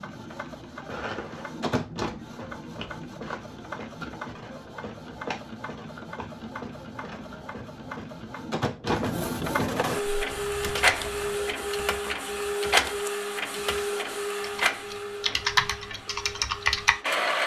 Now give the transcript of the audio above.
(no speech)